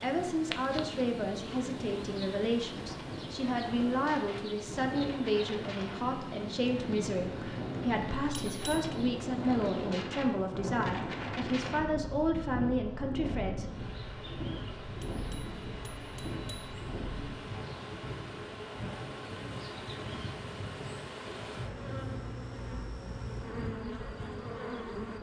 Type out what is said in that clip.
Ever since Ada's Raver's hesitating revelations, she had been liable to this sudden invasion of a hot and shamed misery. He had passed his first weeks at Melon in a tremble of desire that his father's old family and country friends